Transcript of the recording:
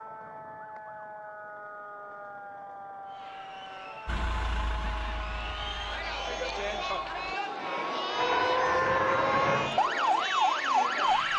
(no speech)